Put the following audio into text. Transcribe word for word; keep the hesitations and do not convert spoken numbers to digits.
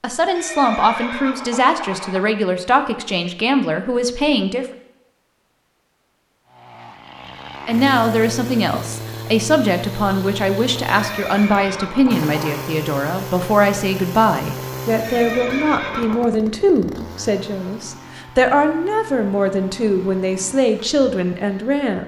A sudden slump often proves disastrous to the regular stock exchange gambler who is paying different. And now there is something else, a subject upon which I wish to ask your unbiased opinion, my dear Theodora, before I say goodbye. That there will not be more than two, said Jonas. There are never more than two when they slay children and rams.